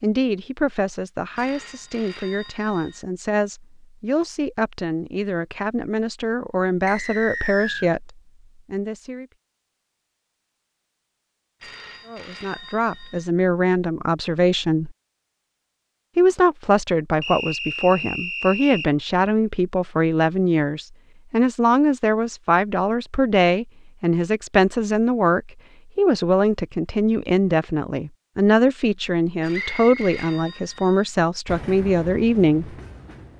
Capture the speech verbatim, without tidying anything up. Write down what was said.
Indeed, he professes the highest esteem for your talents and says, "You'll see Upton either a cabinet minister or ambassador at Paris yet." And this he repeats. So it was not dropped as a mere random observation. He was not flustered by what was before him, for he had been shadowing people for eleven years, and as long as there was five dollars per day and his expenses in the work, he was willing to continue indefinitely. Another feature in him, totally unlike his former self, struck me the other evening.